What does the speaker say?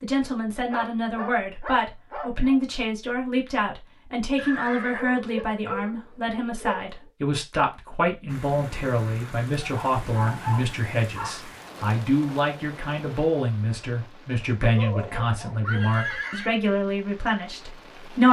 The gentleman said not another word, but, opening the chaise door, leaped out, and taking Oliver hurriedly by the arm, led him aside. It was stopped quite involuntarily by Mr. Hawthorne and Mr. Hedges. "I do like your kind of bowling, Mr. Benyon would constantly remark. It was regularly replenished.